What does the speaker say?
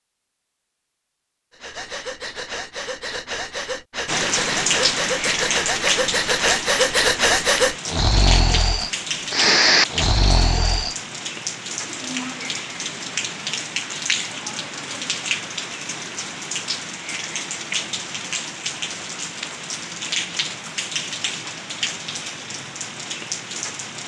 (no speech)